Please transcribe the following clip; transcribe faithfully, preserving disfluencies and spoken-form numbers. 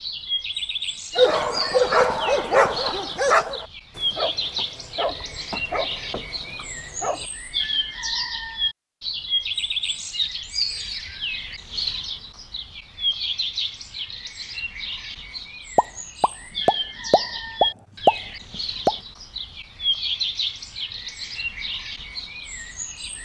(no speech)